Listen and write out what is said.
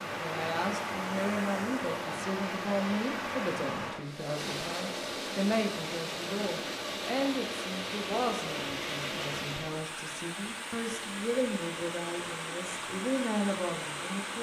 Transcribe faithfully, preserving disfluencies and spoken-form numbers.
And I asked Mary Martin that the servant upon me for the two thousand pounds, the maid was at the door, and it simply was nearly ten thousand pounds to Susan, most willingly would I invest every man of honour in the